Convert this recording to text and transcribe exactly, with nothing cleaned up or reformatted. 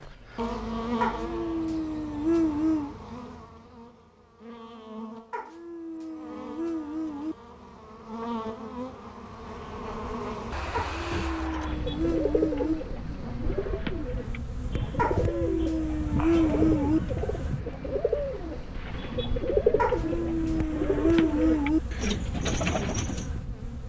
(no speech)